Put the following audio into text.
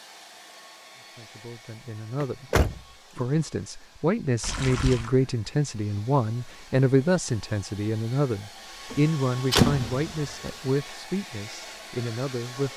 than in another. For instance, whiteness may be of great intensity in one, and of a less intensity in another. In one we find whiteness with sweetness, in another with